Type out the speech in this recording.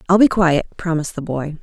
"I'll be quiet," promised the boy.